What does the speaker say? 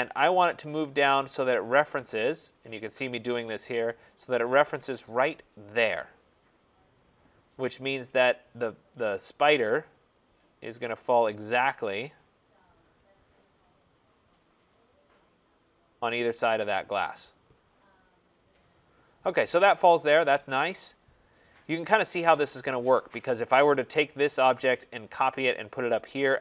I want it to move down so that it references, and you can see me doing this here, so that it references right there, which means that the spider is going to fall exactly on either side of that glass. Okay, so that falls there. That's nice. You can kind of see how this is going to work, because if I were to take this object and copy it and put it up here,